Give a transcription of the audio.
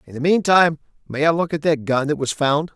In the meantime, may I look at that gun that was found?